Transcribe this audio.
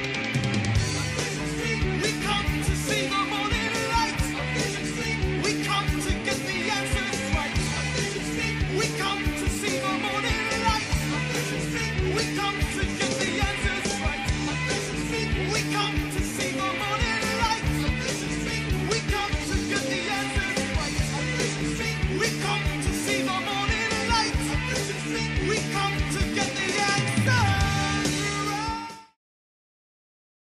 (no speech)